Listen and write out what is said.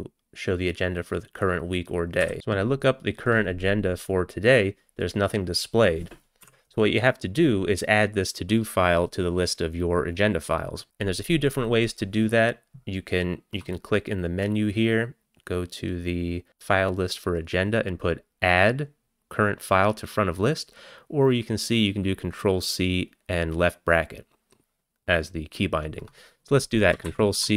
show the agenda for the current week or day. So when I look up the current agenda for today, there's nothing displayed. So what you have to do is add this to-do file to the list of your agenda files. And there's a few different ways to do that. You can click in the menu here, go to the file list for agenda and put add current file to front of list, or you can do Control-C and left bracket as the key binding. So let's do that, Control-C